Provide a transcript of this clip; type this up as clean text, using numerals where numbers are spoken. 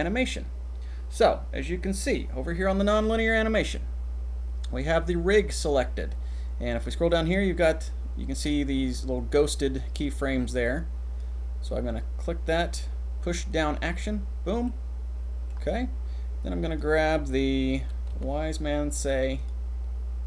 animation. So, as you can see, over here on the nonlinear animation, we have the rig selected. And if we scroll down here, you can see these little ghosted keyframes there. So I'm going to click that, push down action, boom. Okay. Then I'm going to grab the Wise Man Say